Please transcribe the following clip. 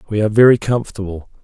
We are very comfortable